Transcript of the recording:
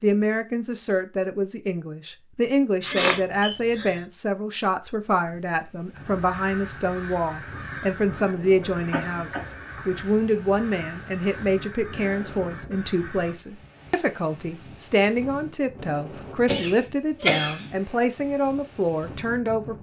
The Americans assert that it was the English. The English say that as they advanced several shots were fired at them from behind a stone wall and from some of the adjoining houses, which wounded one man and hit Major Pitcairn's horse in 2 places. Difficulty. Standing on tiptoe, Chris lifted it down and, placing it on the floor, turned over